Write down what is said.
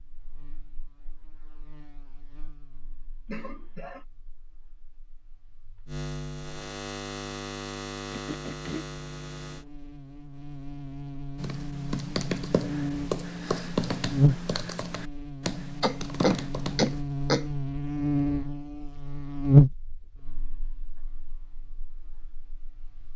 (no speech)